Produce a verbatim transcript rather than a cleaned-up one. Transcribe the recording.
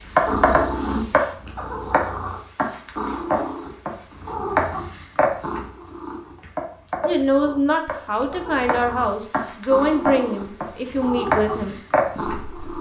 He knows not how to find our house. Go and bring him, if you meet with him.